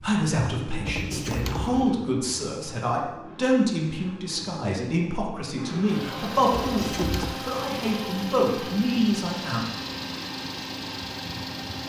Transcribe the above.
I was out of patience then. Hold, good sir, said I. Don't impute disguise and hypocrisy to me, above all things, for I hate them both, mean as I am.